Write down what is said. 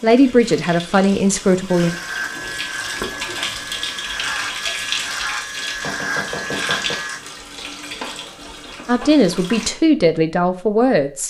Lady Bridget had a funny, inscrutable... Our dinners would be too deadly dull for words.